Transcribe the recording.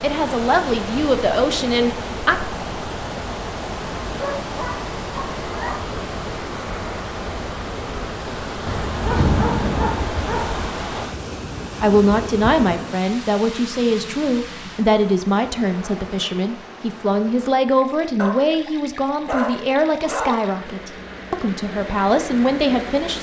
It has a lovely view of the ocean, and I will not deny, my friend, that what you say is true, and that it is my turn, said the fisherman. He flung his leg over it, and away he was gone through the air like a skyrocket. Welcome to her palace, and when they had finished